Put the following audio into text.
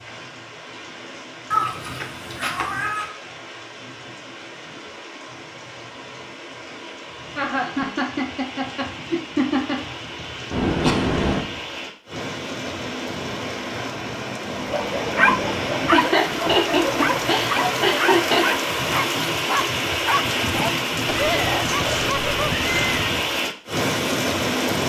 (no speech)